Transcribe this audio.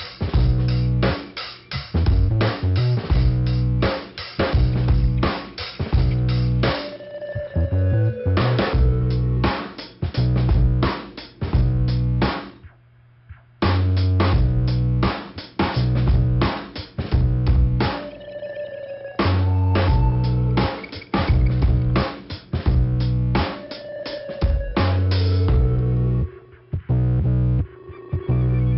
(no speech)